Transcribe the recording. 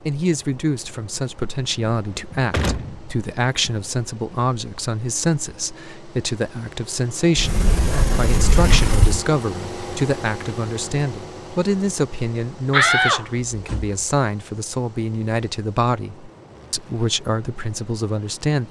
and he is reduced from such potentiality to act, to the action of sensible objects on his senses, yet to the act of sensation, by instruction or discovery, to the act of understanding. But in this opinion, no sufficient reason can be assigned for the soul being united to the body, which are the principles of understanding.